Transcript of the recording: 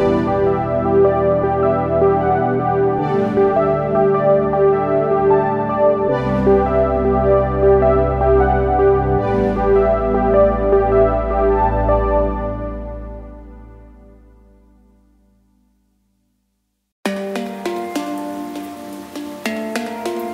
(no speech)